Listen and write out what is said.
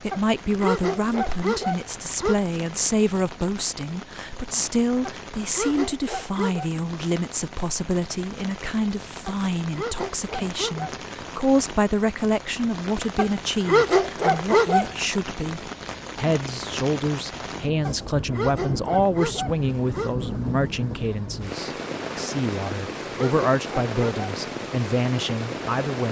It might be rather rampant in its display and savour of boasting, but still they seemed to defy the old limits of possibility in a kind of fine intoxication, caused by the recollection of what had been achieved and what yet should be. Heads, shoulders, hands clutching weapons, all were swinging with those marching cadences. Sea water, overarched by buildings, and vanishing, either way,